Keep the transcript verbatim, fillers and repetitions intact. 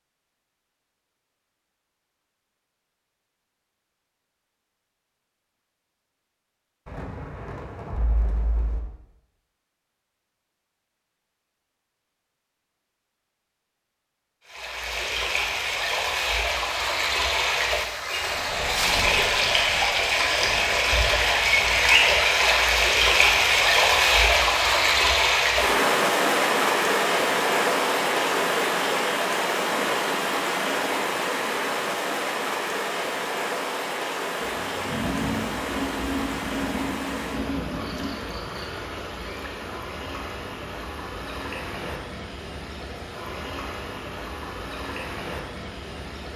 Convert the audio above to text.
(no speech)